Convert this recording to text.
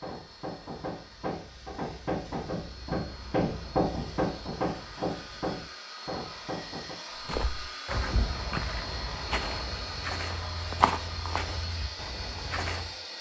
(no speech)